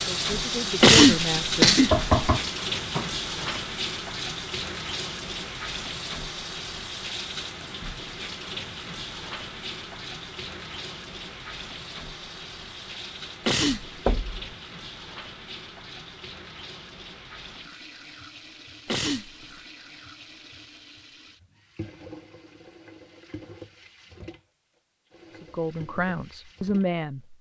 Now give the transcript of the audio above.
So visited the quartermaster. Golden crowns is a man.